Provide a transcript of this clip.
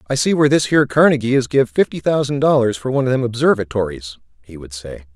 "I see where this here Carnegie is give $50,000 for one of them observatories," he would say.